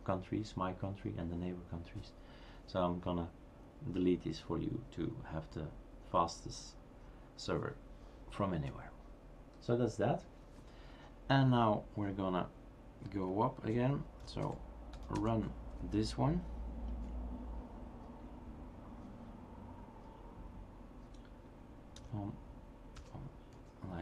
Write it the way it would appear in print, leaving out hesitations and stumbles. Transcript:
countries, my country and the neighbor countries. So I'm gonna delete this for you to have the fastest server from anywhere. So that's that. And now we're gonna go up again. So run this one.